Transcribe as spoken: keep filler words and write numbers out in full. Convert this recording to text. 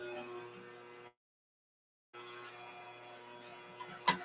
(no speech)